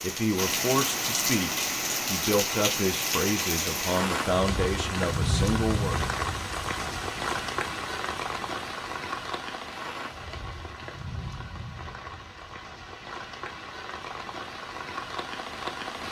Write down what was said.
If he were forced to speak, he built up his phrases upon the foundation of a single word.